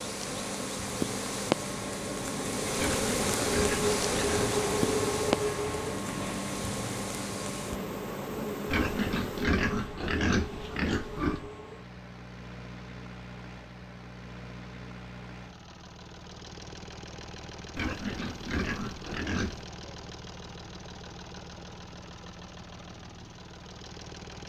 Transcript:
(no speech)